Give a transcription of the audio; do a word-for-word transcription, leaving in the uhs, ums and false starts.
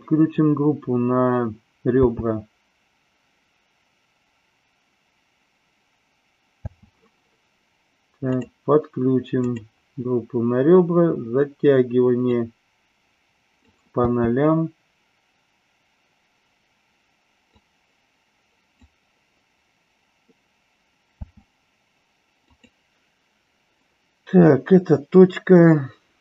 Включим группу на ребра. Так, подключим группу на ребра. Затягивание по нолям. Так, это точка